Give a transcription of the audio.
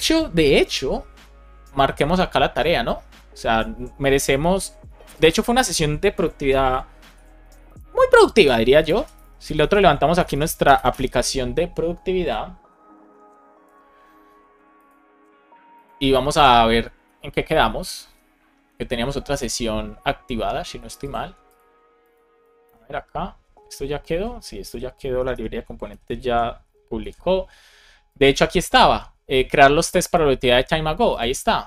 hecho, marquemos acá la tarea, ¿no? O sea, merecemos... De hecho, fue una sesión de productividad muy productiva, diría yo. Si nosotros levantamos aquí nuestra aplicación de productividad y vamos a ver en qué quedamos, que teníamos otra sesión activada, si no estoy mal. A ver acá, ¿esto ya quedó? Sí, esto ya quedó, la librería de componentes ya publicó. De hecho, aquí estaba, crear los tests para la productividad de TimeAgo, ahí está.